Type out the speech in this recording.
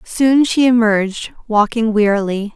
Soon she emerged, walking wearily.